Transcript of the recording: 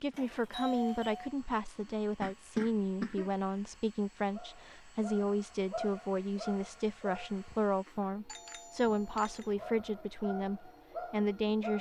forgive me for coming, but I couldn't pass the day without seeing you," he went on, speaking French, as he always did, to avoid using the stiff Russian plural form, so impossibly frigid between them, and the danger